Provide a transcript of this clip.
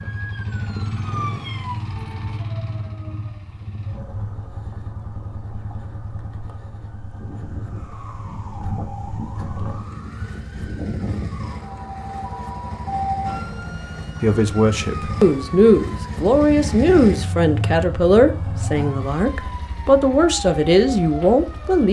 Of his worship. News, glorious news, friend Caterpillar, sang the lark. But the worst of it is you won't believe